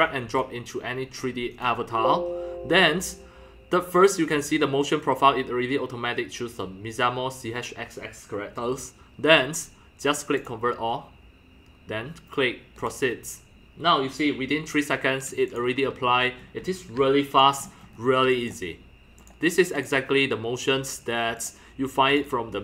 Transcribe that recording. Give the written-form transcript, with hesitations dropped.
drag and drop into any 3D avatar. Then first you can see the motion profile, it already automatically choose the Mizamo CHXX characters. Then just click convert all, then click proceed. Now you see within 3 seconds it already applied. It is really fast, really easy. This is exactly the motions that you find from the